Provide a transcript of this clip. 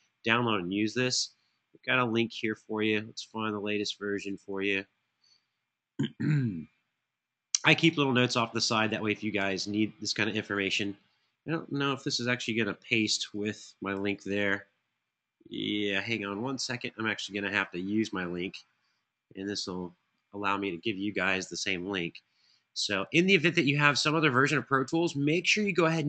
download and use this. I've got a link here for you. Let's find the latest version for you. I keep little notes off the side. That way, if you guys need this kind of information, I don't know if this is actually going to paste with my link there. Yeah, hang on one second. I'm actually going to have to use my link, and this will allow me to give you guys the same link. So in the event that you have some other version of Pro Tools, make sure you go ahead and